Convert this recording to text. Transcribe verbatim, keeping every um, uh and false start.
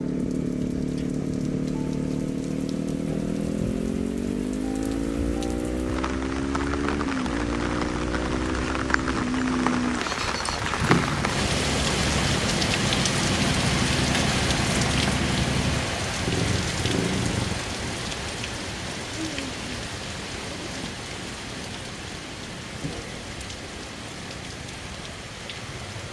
(no speech)